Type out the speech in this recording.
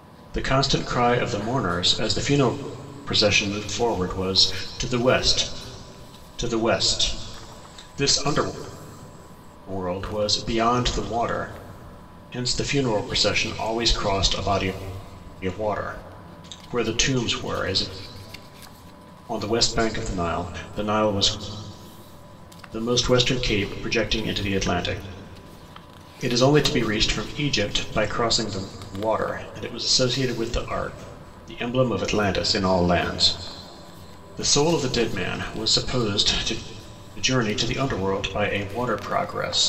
The constant cry of the mourners as the funeral procession moved forward was, "To the west! To the west!" This under world was beyond the water, hence the funeral procession always crossed a body of water, where the tombs were, as on the west bank of the Nile. The Nile was the most western cape projecting into the Atlantic. It is only to be reached from Egypt by crossing the water, and it was associated with the ark, the emblem of Atlantis in all lands. The soul of the dead man was supposed to journey to the underworld by a water progress,